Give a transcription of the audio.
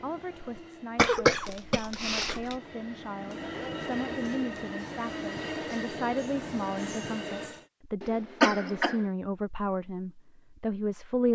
Oliver Twist's ninth birthday found him a pale, thin child, somewhat diminutive in stature, and decidedly small in circumference. The dead fat of the scenery overpowered him, though he was fully